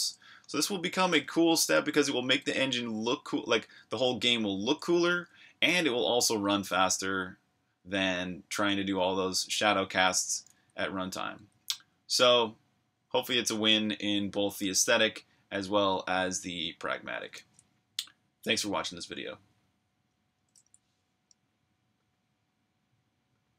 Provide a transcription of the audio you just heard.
So this will become a cool step because it will make the engine look cool, like the whole game will look cooler, and it will also run faster than trying to do all those shadow casts at runtime. So hopefully it's a win in both the aesthetic as well as the pragmatic. Thanks for watching this video.